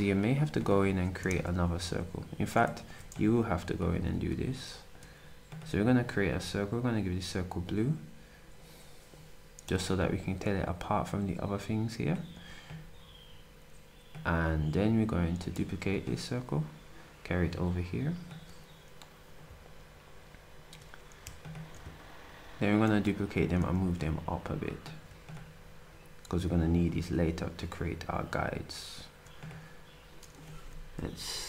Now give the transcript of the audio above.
You may have to go in and create another circle. In fact, you will have to go in and do this. So we're going to create a circle. We're going to give this circle blue, just so that we can tell it apart from the other things here. And then we're going to duplicate this circle, carry it over here. Then we're going to duplicate them and move them up a bit, because we're going to need this later to create our guides. Let's